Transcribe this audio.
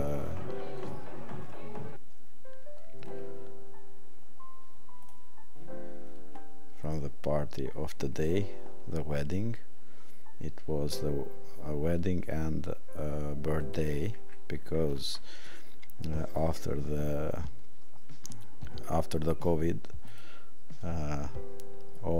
the party of the day, the wedding. It was a wedding and a birthday, because after the COVID